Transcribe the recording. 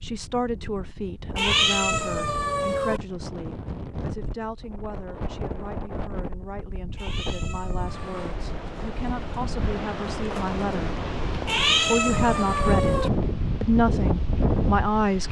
She started to her feet and looked round her incredulously, as if doubting whether she had rightly heard and rightly interpreted my last words. "You cannot possibly have received my letter, or you had not read it." "Nothing. My eyes